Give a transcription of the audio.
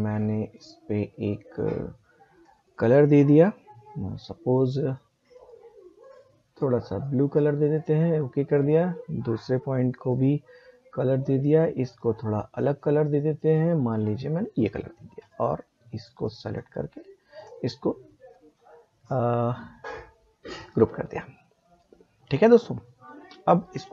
मैंने इस पे एक कलर दे दिया, सपोज थोड़ा सा ब्लू कलर दे देते हैं, ओके कर दिया। दूसरे पॉइंट को भी कलर दे दिया, इसको थोड़ा अलग कलर दे देते हैं, मान लीजिए मैंने ये कलर दे दिया, और इसको सेलेक्ट करके इसको ग्रुप कर दिया। ठीक है दोस्तों, अब इसको